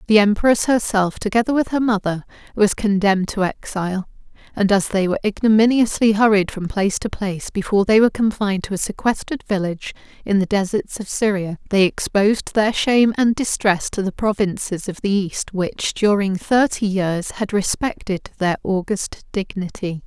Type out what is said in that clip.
The Empress herself, together with her mother, was condemned to exile, and as they were ignominiously hurried from place to place before they were confined to a sequestered village in the deserts of Syria, they exposed their shame and distress to the provinces of the East, which during 30 years had respected their august dignity.